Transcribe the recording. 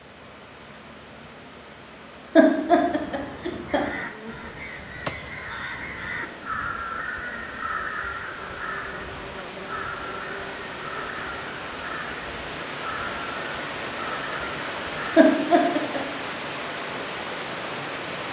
(no speech)